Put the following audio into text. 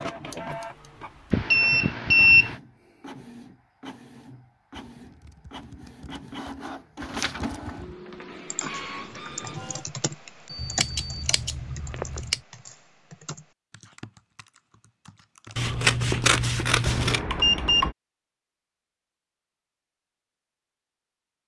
(no speech)